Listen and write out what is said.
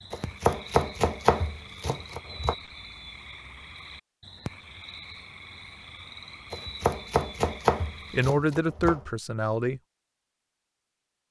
In order that a third personality